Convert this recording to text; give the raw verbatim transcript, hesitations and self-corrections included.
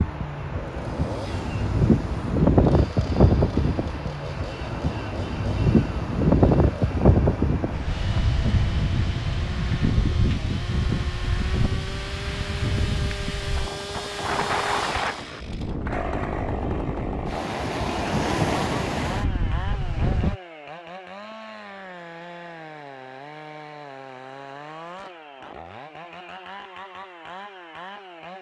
(no speech)